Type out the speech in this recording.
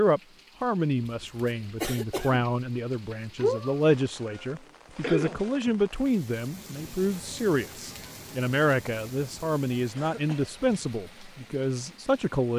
Europe, harmony must reign between the Crown and the other branches of the legislature, because a collision between them may prove serious. In America, this harmony is not indispensable, because such a collision